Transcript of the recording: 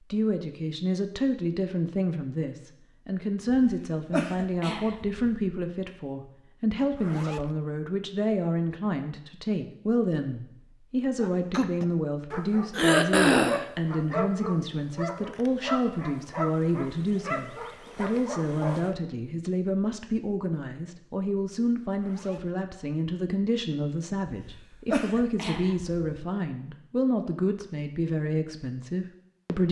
Due education is a totally different thing from this, and concerns itself in finding out what different people are fit for, and helping them along the road which they are inclined to take. Well then, he has a right to claim the wealth produced by his labor, and in consequence insists that all shall produce who are able to do so. But also, undoubtedly, his labor must be organized, or he will soon find himself relapsing into the condition of the savage. If the work is to be so refined, will not the goods made be very expensive?